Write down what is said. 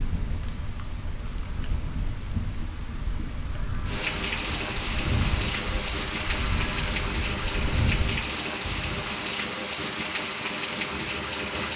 (no speech)